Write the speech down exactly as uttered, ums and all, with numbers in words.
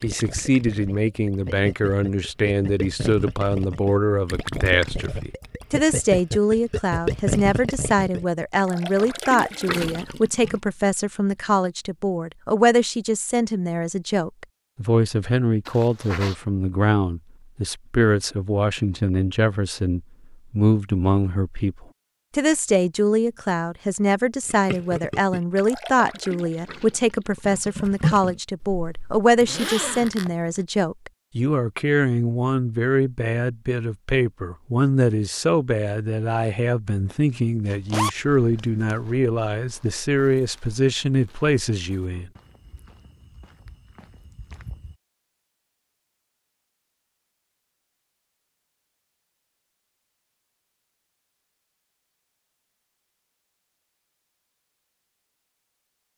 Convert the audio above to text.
He succeeded in making the banker understand that he stood upon the border of a catastrophe. To this day, Julia Cloud has never decided whether Ellen really thought Julia would take a professor from the college to board, or whether she just sent him there as a joke. The voice of Henry called to her from the ground. The spirits of Washington and Jefferson moved among her people. To this day, Julia Cloud has never decided whether Ellen really thought Julia would take a professor from the college to board, or whether she just sent him there as a joke. You are carrying one very bad bit of paper, one that is so bad that I have been thinking that you surely do not realize the serious position it places you in.